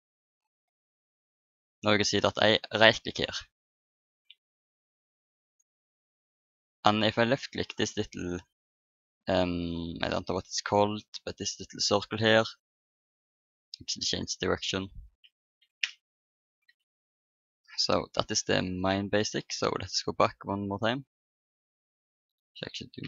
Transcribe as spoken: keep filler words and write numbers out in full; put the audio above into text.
Noe sier at jeg reisklikker. And if I left click this little, um, I don't know what it's called, but this little circle here, actually change direction. So that is the main basic, so let's go back one more time. Actually do